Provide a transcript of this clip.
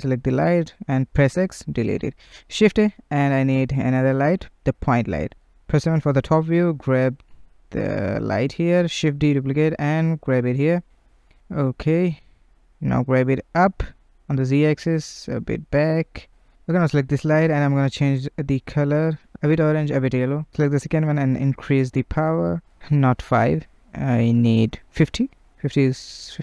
select the light and press X, delete it. Shift A, and I need another light, the point light. Press 7 for the top view, grab the light here, Shift D, duplicate, and grab it here. Okay, now grab it up on the Z-axis, a bit back. We're gonna select this light and I'm gonna change the color, a bit orange, a bit yellow. Select the second one and increase the power, not 5, I need 50. 50 is